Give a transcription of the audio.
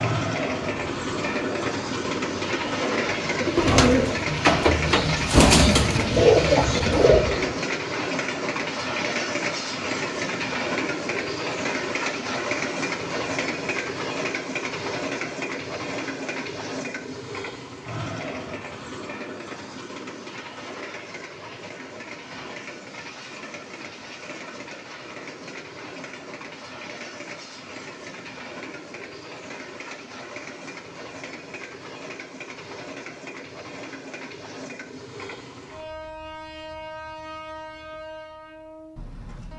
(no speech)